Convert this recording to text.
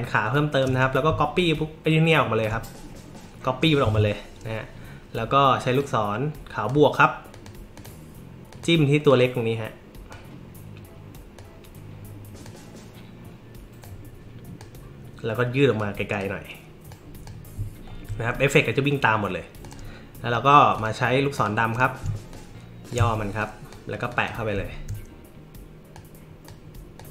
ขาเพิ่มเติมนะครับแล้วก็ copy พวกไอ้นี่ออกมาเลยครับ copy มันออกมาเลยนะฮะแล้วก็ใช้ลูกศรขาวบวกครับจิ้มที่ตัวเล็กตรงนี้ฮะแล้วก็ยืดออกมาไกลๆหน่อยนะครับเอฟเฟกต์ก็จะวิ่งตามหมดเลยแล้วเราก็มาใช้ลูกศรดำครับย่อมันครับแล้วก็แปะเข้าไปเลย